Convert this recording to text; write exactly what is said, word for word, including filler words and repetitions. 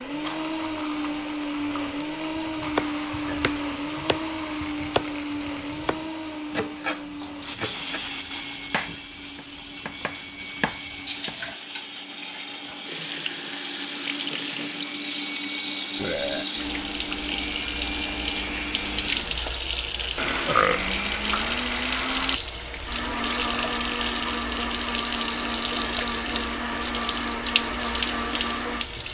(no speech)